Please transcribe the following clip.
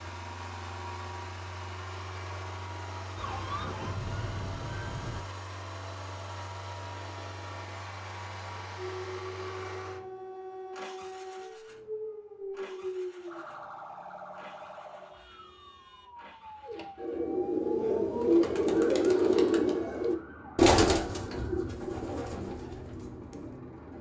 (no speech)